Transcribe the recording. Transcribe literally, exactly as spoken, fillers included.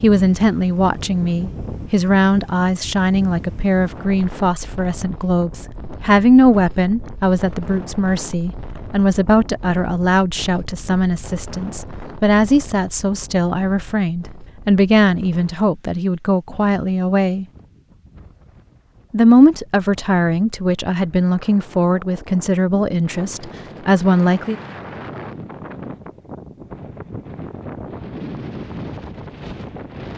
He was intently watching me, his round eyes shining like a pair of green phosphorescent globes. Having no weapon, I was at the brute's mercy, and was about to utter a loud shout to summon assistance, but as he sat so still I refrained, and began even to hope that he would go quietly away. The moment of retiring, to which I had been looking forward with considerable interest, as one likely